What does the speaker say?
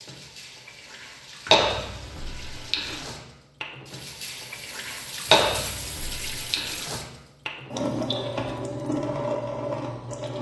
(no speech)